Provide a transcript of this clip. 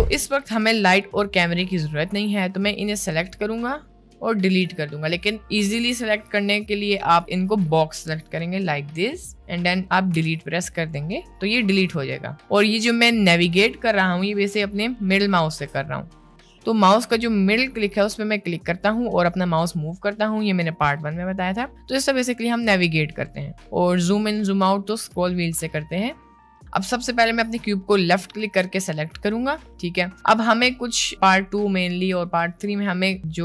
इस वक्त हमें लाइट और कैमरे की ज़रूरत नहीं है, तो मैं इन्हें सेलेक्ट करूँगा और डिलीट कर दूंगा। लेकिन इजीली सेलेक्ट करने के लिए आप इनको बॉक्स सेलेक्ट करेंगे लाइक दिस एंड देन आप डिलीट प्रेस कर देंगे तो ये डिलीट हो जाएगा। और ये जो मैं नेविगेट कर रहा हूँ ये वैसे अपने मिडिल माउस से कर रहा हूँ। तो माउस का जो मिडिल क्लिक है उस पर मैं क्लिक करता हूँ और अपना माउस मूव करता हूँ। ये मैंने पार्ट 1 में बताया था। तो इससे बेसिकली हम नेविगेट करते हैं और जूम इन जूम आउट तो स्क्रॉल व्हील से करते हैं। अब सबसे पहले मैं अपने क्यूब को लेफ्ट क्लिक करके सेलेक्ट करूंगा, ठीक है। अब हमें कुछ पार्ट 2 मेनली और पार्ट 3 में हमें जो